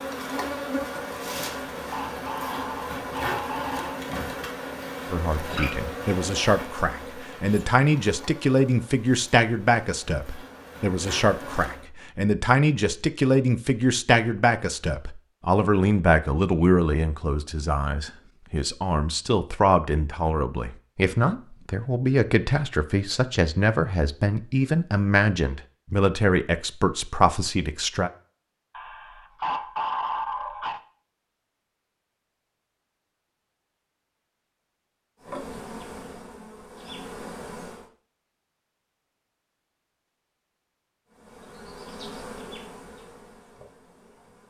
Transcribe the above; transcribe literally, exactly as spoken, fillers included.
Bernhard Keating. There was a sharp crack, and the tiny gesticulating figure staggered back a step. There was a sharp crack, and the tiny gesticulating figure staggered back a step. Oliver leaned back a little wearily and closed his eyes. His arms still throbbed intolerably. If not, there will be a catastrophe such as never has been even imagined. Military experts prophesied extra...